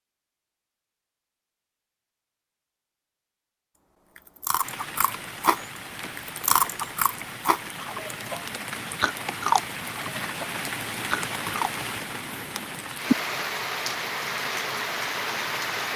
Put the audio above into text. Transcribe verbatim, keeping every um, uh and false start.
(no speech)